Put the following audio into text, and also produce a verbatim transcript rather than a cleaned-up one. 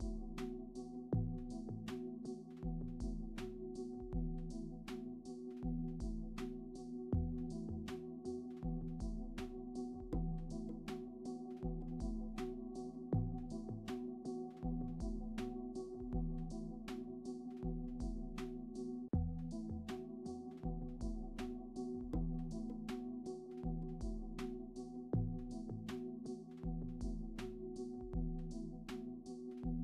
(no speech)